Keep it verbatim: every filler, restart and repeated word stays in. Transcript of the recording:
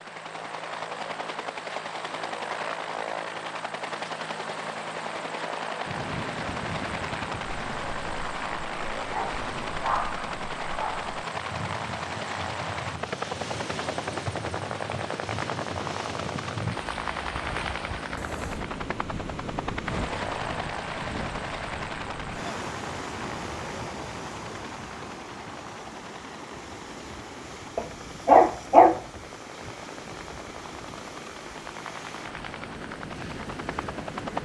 (no speech)